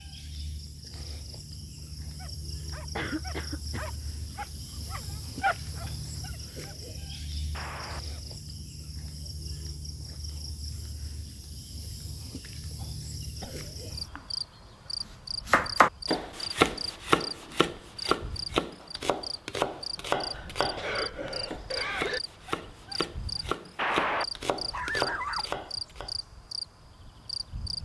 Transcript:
(no speech)